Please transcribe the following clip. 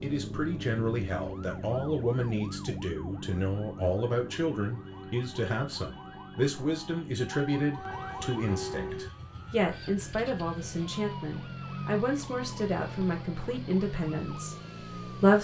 It is pretty generally held that all a woman needs to do to know all about children is to have some. This wisdom is attributed to instinct. Yet, in spite of all this enchantment, I once more stood out for my complete independence. Love